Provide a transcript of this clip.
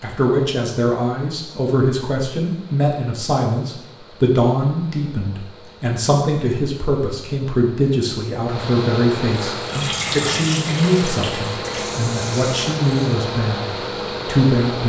After which, as their eyes, over his question, met in a silence, the dawn deepened, and something to his purpose came prodigiously out of her very face, that she knew something, and that what she knew was bad, too bad